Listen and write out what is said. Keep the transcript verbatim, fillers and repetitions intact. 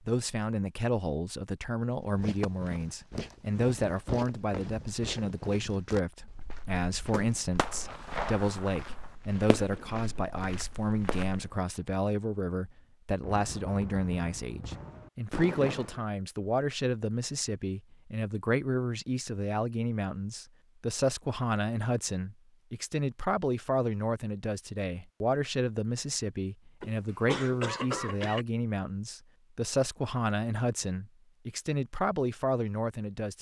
those found in the kettle holes of the terminal or medial moraines, and those that are formed by the deposition of the glacial drift, as, for instance, Devil's Lake, and those that are caused by ice forming dams across the valley of a river that lasted only during the Ice Age. In pre-glacial times, the watershed of the Mississippi and of the great rivers east of the Allegheny Mountains, the Susquehanna and Hudson, extended probably farther north than it does today. The watershed of the Mississippi and of the great rivers east of the Allegheny Mountains, the Susquehanna and Hudson, extended probably farther north than it does today.